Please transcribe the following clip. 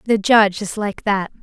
The judge is like that.